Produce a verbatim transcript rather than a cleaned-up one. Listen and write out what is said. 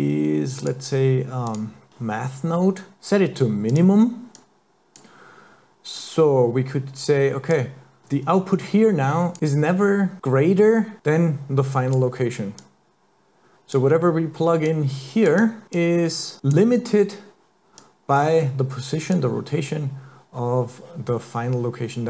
is, let's say, um, math node, set it to minimum. So we could say, okay, the output here now is never greater than the final location. So whatever we plug in here is limited by the position, the rotation of the final location.